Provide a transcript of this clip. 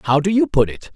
How do you put it?